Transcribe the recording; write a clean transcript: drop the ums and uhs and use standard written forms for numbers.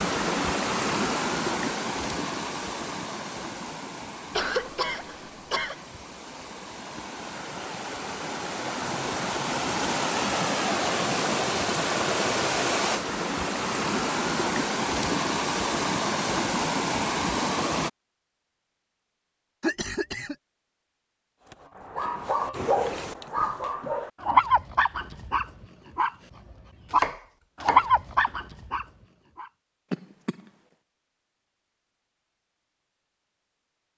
(no speech)